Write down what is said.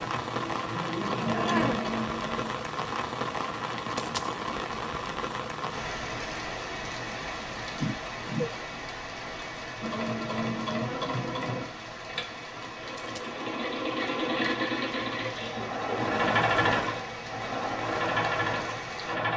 (no speech)